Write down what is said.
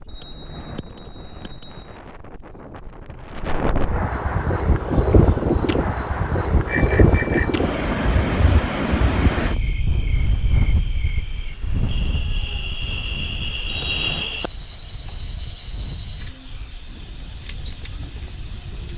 (no speech)